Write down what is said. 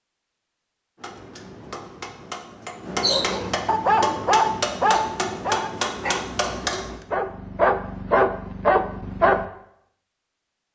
(no speech)